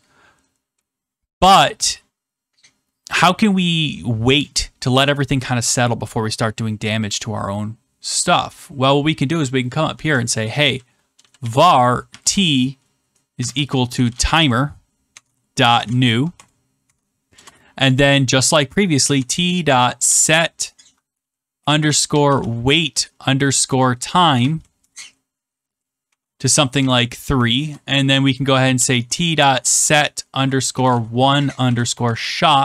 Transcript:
But how can we wait to let everything kind of settle before we start doing damage to our own stuff? Well, what we can do is we can come up here and say, hey, var t is equal to timer.new. And then just like previously, t.set underscore wait underscore time to something like 3. And then we can go ahead and say t.set underscore 1 underscore shot